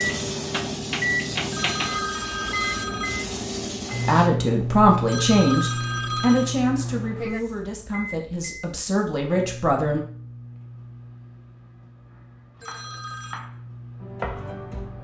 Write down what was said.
Attitude promptly changed, and a chance to reprove or discomfit his absurdly rich brother.